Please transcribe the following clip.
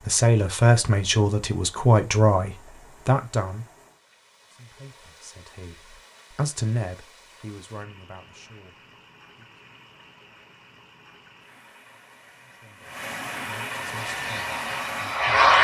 The sailor first made sure that it was quite dry. That done, "Some paper," said he. As to Neb, he was roaming about the shore.